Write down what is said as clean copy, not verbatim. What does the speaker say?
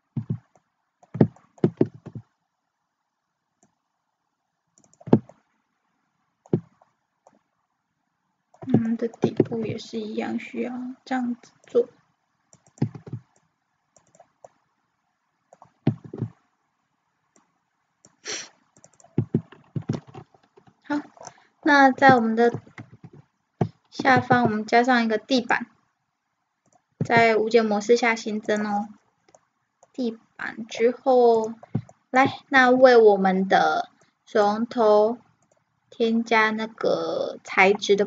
的底部也是一样，需要这样子做。好，那在我们的下方，我们加上一个地板，在无解模式下新增哦。地板之后，来，那为我们的水龙头添加那个材质的